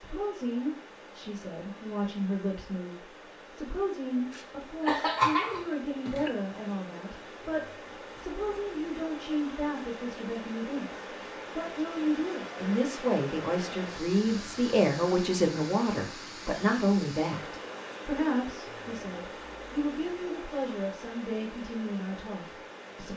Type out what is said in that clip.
Supposing, she said, watching her lips move, supposing, of course, I know you are getting better and all that, but supposing you don't change back as Mr. Bethany thinks. What will you do? In this way, the oyster breathes the air which is in the water, but not only that. Perhaps, he said, you will give me the pleasure of some day continuing our talk.